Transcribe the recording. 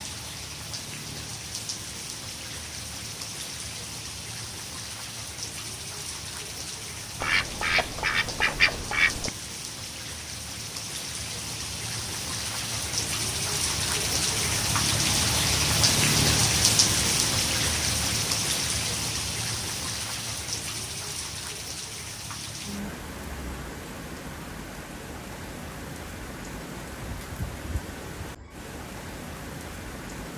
(no speech)